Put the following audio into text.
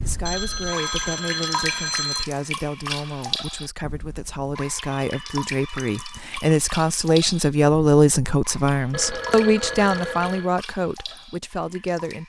The sky was grey, but that made little difference in the Piazza del Duomo, which was covered with its holiday sky of blue drapery, and its constellations of yellow lilies and coats of arms. I reached down the finely wrought coat, which fell together in